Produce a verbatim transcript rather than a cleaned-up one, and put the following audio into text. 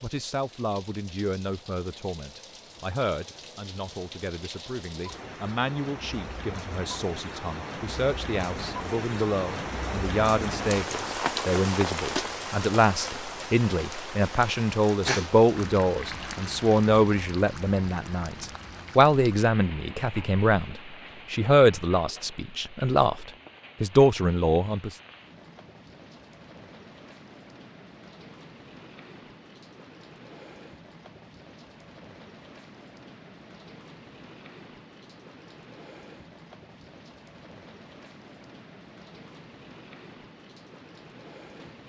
but his self-love would endure no further torment. I heard, and not altogether disapprovingly, a manual cheek given to her saucy tongue. We searched the house, above and below, and the yard and stables. They were invisible. And at last, Hindley, in a passion, told us to bolt the doors, and swore nobody should let them in that night. While they examined me, Cathy came round. She heard the last speech, and laughed. His daughter-in-law, on pers-